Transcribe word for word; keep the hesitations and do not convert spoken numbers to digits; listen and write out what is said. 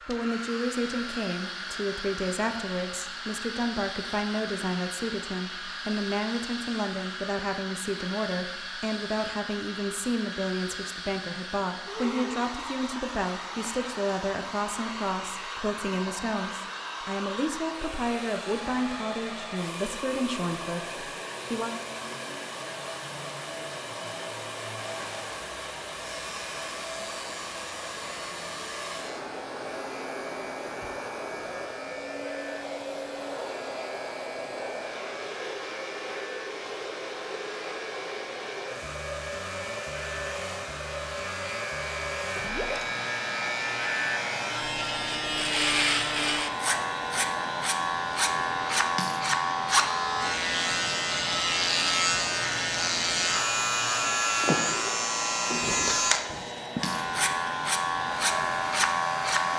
But when the jeweler's agent came, two or three days afterwards, Mister Dunbar could find no design that suited him, and the man returned to London without having received an order, and without having even seen the brilliants which the banker had bought. When he had dropped a few into the belt, he stitched the leather across and across, quilting in the stones. "I am a leasehold proprietor of Woodbine Cottage in Lisford and Shorncliffe." He walked.